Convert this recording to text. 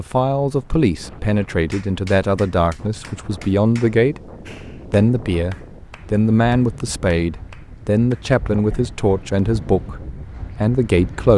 The files of police penetrated into that other darkness which was beyond the gate, then the bier, then the man with the spade, then the chaplain with his torch and his book, and the gate closed.